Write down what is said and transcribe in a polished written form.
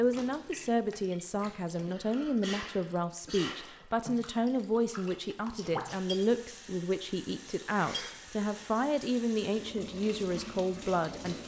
There was enough acerbity and sarcasm not only in the matter of Ralph's speech, but in the tone of voice in which he uttered it and the looks with which he eked it out, to have fired even the ancient usurer's cold blood and